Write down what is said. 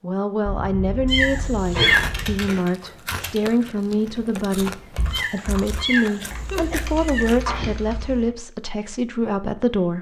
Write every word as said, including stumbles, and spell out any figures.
Well, well, I never knew its like, he remarked, staring from me to the body, and from it to me, and before the words had left her lips a taxi drew up at the door.